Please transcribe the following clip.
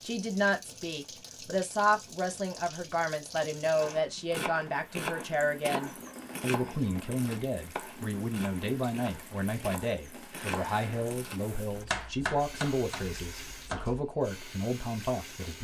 She did not speak, but a soft rustling of her garments let him know that she had gone back to her chair again. They were the queen killing the dead, where you wouldn't know day by night or night by day. There were high hills, low hills, sheep walks and bullet traces, a cove of cork, and old Tom Fox with his